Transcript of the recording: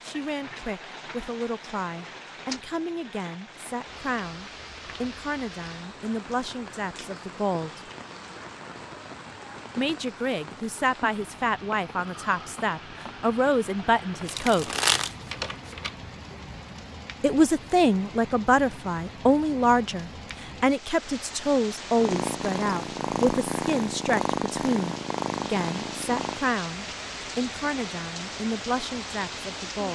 She ran quick with a little cry, and coming again, sat crowned, incarnadine in the blushing depths of the gold. Major Grigg, who sat by his fat wife on the top step, arose and buttoned his coat. It was a thing like a butterfly, only larger, and it kept its toes always spread out, with the skin stretched between. Again sat crowned, incarnadine in the blushing depths of the gold.